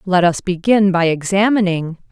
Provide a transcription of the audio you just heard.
Let us begin by examining